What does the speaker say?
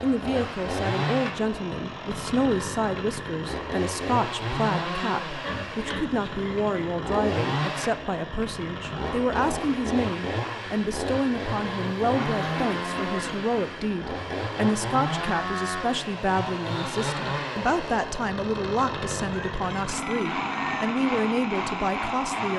In the vehicle sat an old gentleman with snowy side whiskers and a Scotch plaid cap, which could not be worn while driving except by a personage. They were asking his name and bestowing upon him well-bred thanks for his heroic deed, and the Scotch cap was especially babbling and insistent. About that time a little luck descended upon us three, and we were enabled to buy costly